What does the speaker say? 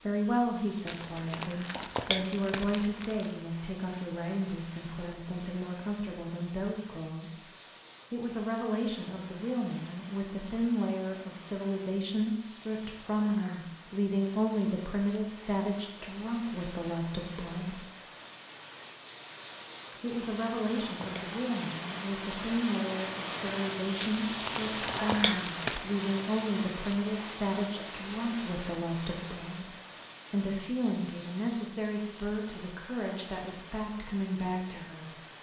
Very well, he said quietly. But if you are going to stay, you must take off your riding boots and put on something more comfortable than those clothes. It was a revelation of the real man, with the thin layer of civilization stripped from him, leaving only the primitive savage drunk with the lust of blood. It was a revelation of the real man, with the thin layer of civilization stripped from him, leaving only the primitive savage drunk with the lust of blood. And the feeling gave a necessary spur to the courage that was fast coming back to her.